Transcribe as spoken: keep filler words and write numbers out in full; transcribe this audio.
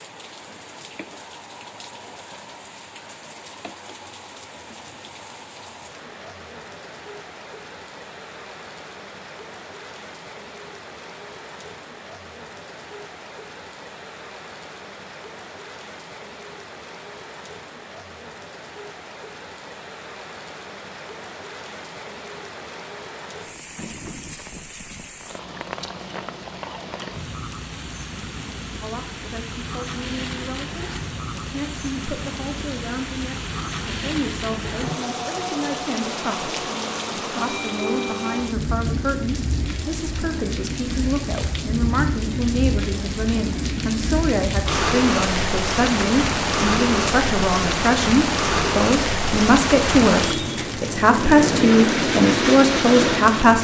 Voila, if I consult any of your relatives, next you put the halter around your neck, prepare yourself carefully for the nighttime to come. Across the road, behind her carved curtain, Missus Perkins was keeping lookout and remarking to a neighbor who had run in, "I'm sorry I had to spring on you so suddenly and give you such a wrong impression. Close, we must get to work. It's half past two and the store's closed at half past